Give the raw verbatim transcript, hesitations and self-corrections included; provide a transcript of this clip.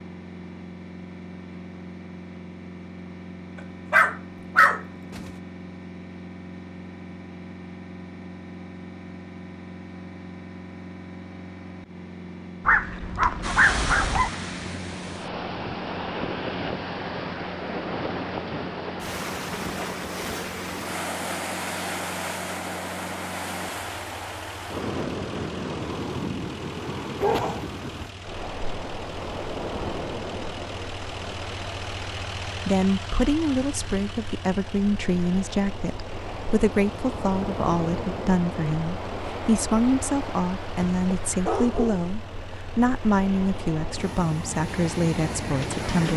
Then, putting a little sprig of the evergreen tree in his jacket, with a grateful thought of all it had done for him, he swung himself off and landed safely below, not minding a few extra bumps after his late exploits at Tumbleweed.